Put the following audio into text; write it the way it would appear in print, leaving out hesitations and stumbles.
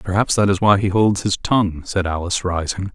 "Perhaps that is why he holds his tongue," said Alice, rising.